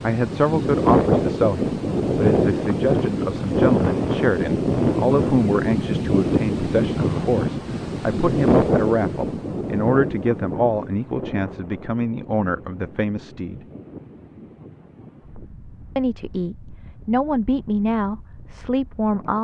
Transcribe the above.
I had several good offers to sell him, but at the suggestion of some gentlemen in Sheridan, all of whom were anxious to obtain possession of the horse, I put him up at a raffle, in order to give them all an equal chance of becoming the owner of the famous steed. Plenty to eat. No one beat me now. Sleep warm all